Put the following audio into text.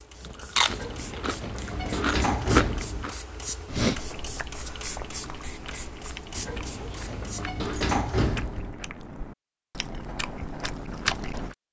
(no speech)